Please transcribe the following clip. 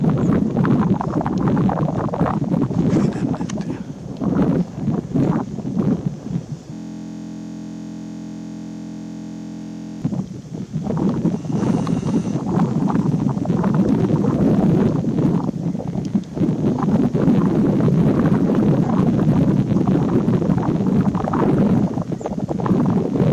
(no speech)